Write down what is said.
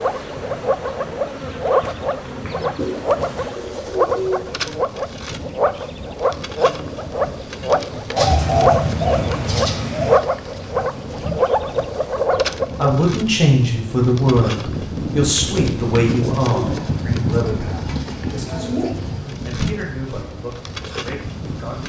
I wouldn't change you for the world. You're sweet the way you are. Green leather pad. Excuse me? And Peter knew by the look of his great, gaunt